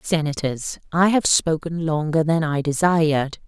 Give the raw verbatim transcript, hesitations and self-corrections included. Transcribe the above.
Senators, I have spoken longer than I desired.